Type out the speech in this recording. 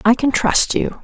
I can trust you.